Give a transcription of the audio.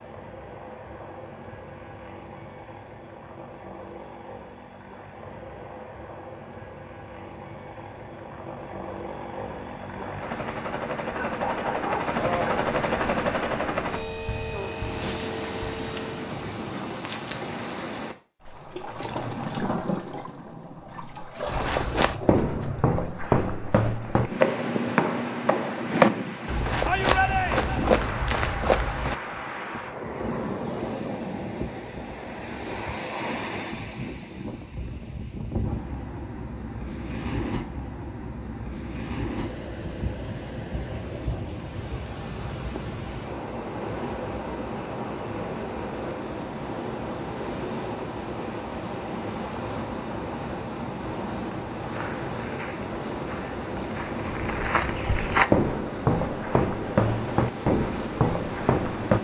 (no speech)